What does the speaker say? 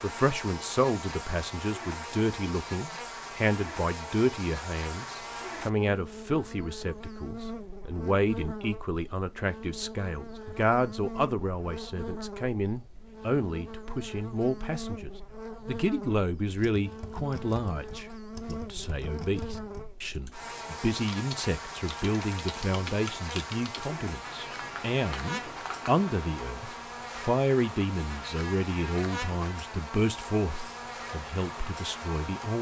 Refreshments sold to the passengers were dirty looking, handed by dirtier hands, coming out of filthy receptacles, and weighed in equally unattractive scales. Guards or other railway servants came in only to push in more passengers. The Giddy Globe is really quite large, not to say obese. Busy insects are building the foundations of new continents, and under the earth, fiery demons are ready at all times to burst forth and help to destroy the old